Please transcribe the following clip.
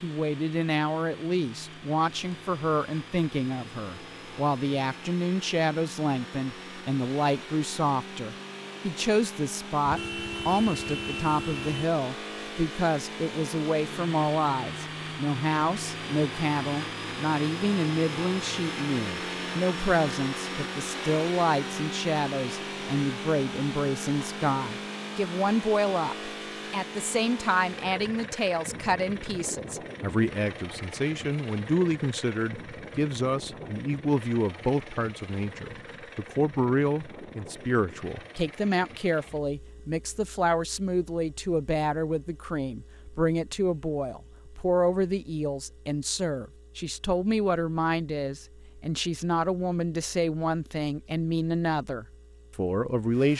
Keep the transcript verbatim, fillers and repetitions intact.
He waited an hour at least, watching for her and thinking of her, while the afternoon shadows lengthened and the light grew softer. He chose this spot, almost at the top of the hill, because it was away from all eyes. No house, no cattle, not even a nibbling sheep near. No presence but the still lights and shadows and the great embracing sky. Give one boil up, at the same time adding the tails cut in pieces. Every act of sensation, when duly considered, gives us an equal view of both parts of nature, the corporeal and spiritual. Take them out carefully, mix the flour smoothly to a batter with the cream, bring it to a boil, pour over the eels, and serve. She's told me what her mind is, and she's not a woman to say one thing and mean another. For of relation